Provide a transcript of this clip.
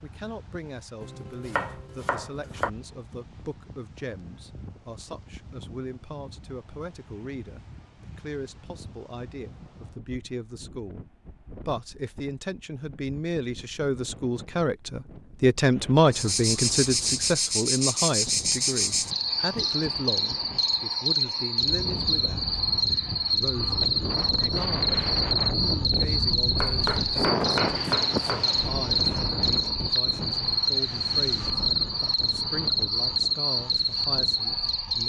We cannot bring ourselves to believe that the selections of the Book of Gems are such as will impart to a poetical reader the clearest possible idea of the beauty of the school. But if the intention had been merely to show the school's character, the attempt might have been considered successful in the highest degree. Had it lived long, it would have been lilies without, roses large, gazing on those eyes devices and golden phrases that sprinkled like stars the hyacinth